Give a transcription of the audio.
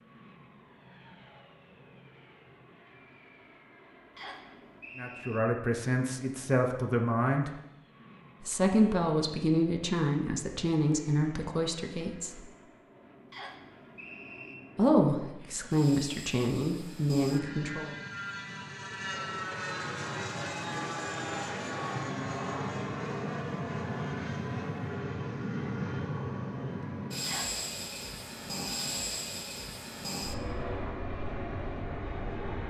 Naturally presents itself to the mind. The second bell was beginning to chime as the Channings entered the cloister gates. "Oh!" exclaimed Mr. Channing, man in control.